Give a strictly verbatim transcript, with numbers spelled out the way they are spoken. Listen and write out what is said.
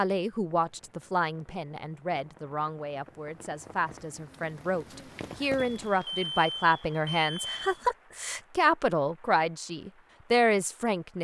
Ale, who watched the flying pin and read the wrong way upwards as fast as her friend wrote, here interrupted by clapping her hands. "Capital," cried she. "There is frankness